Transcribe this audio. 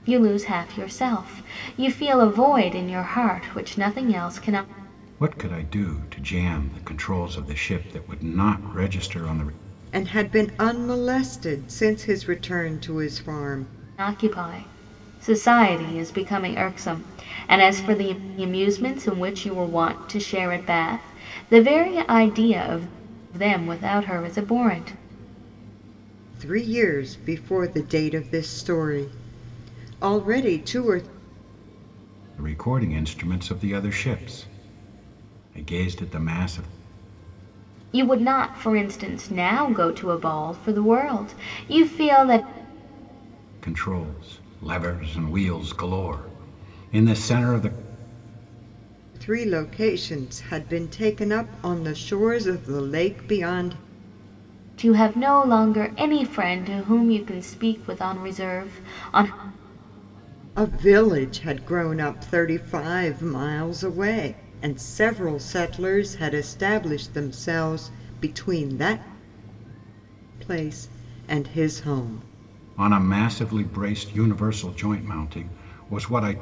You lose half yourself. You feel a void in your heart which nothing else can... What could I do to jam the controls of the ship that would not register on the... and had been unmolested since his return to his farm. Occupy. Society is becoming irksome, and as for the amusements in which you were wont to share at Bath, the very idea of them without her is abhorrent. 3 years before the date of this story. Already 2 or 3... The recording instruments of the other ships. I gazed at the mass of... You would not, for instance, now go to a ball for the world. You feel that... Controls, levers, and wheels galore. In the center of the... 3 locations had been taken up on the shores of the lake beyond. You have no longer any friend to whom you can speak with unreserve. A village had grown up 35 miles away, and several settlers had established themselves between that place and his home. On a massively braced universal joint mounting was what I